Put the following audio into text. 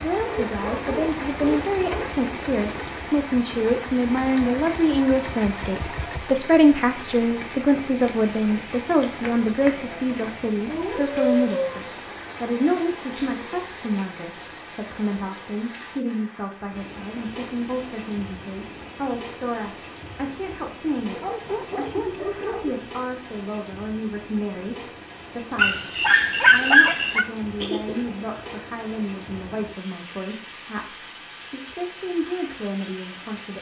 The guide began to give them a very excellent spirit, smoking cheroots and admiring the lovely English landscape, the spreading pastures, the glimpses of woodland, the hills beyond the great cathedral city, purple in the distance. "That is no answer to my question, Margaret," said Clement Austin, seating himself by her side and taking both her hands in his. "Oh, Dora, I can't help saying it. I should be so happy if Arthur Lovell and you were to marry. Besides, I am not the dandy that I need look for high lineage in the wife of my choice. Is this the indeed calamity and conflict